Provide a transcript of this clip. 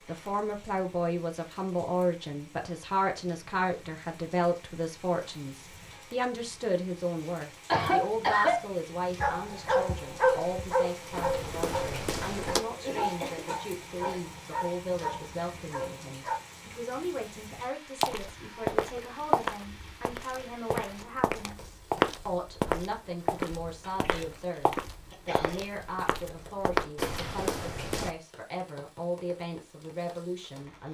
The former ploughboy was of humble origin, but his heart and his character had developed with his fortunes. He understood his own worth. The old rascal, his wife, and his children all possessed part of property, and it was not strange that the Duke believed the whole village was welcoming him. It was only waiting for Eric to see us before he would take a hold of him and carry him away into happiness. Thought, and nothing could be more sadly observed, that a mere act of authority was supposed to suppress forever all the events of the Revolution and